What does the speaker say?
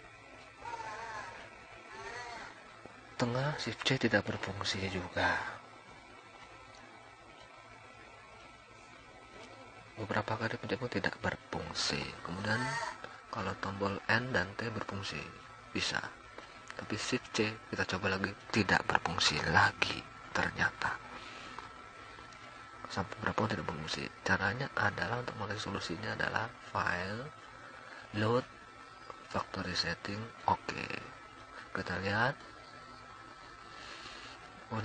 Tengah shift C tidak berfungsi juga. Beberapa kali pencet pun tidak berfungsi. Kemudian kalau tombol N dan T berfungsi bisa, tapi shift C kita coba lagi tidak berfungsi lagi ternyata. Sampai berapa tidak berfungsi. Caranya adalah untuk meresolusinya adalah file, load, factory setting, oke. Kita lihat